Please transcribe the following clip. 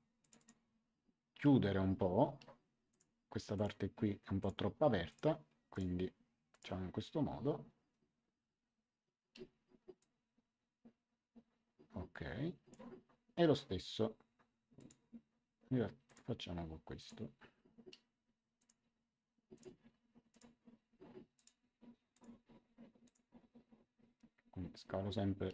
chiudere un po'. Questa parte qui è un po' troppo aperta, quindi facciamo in questo modo. Ok, e lo stesso facciamo con questo. Quindi scalo sempre